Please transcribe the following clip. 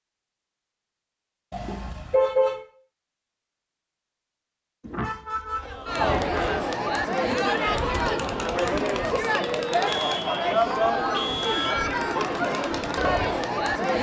(no speech)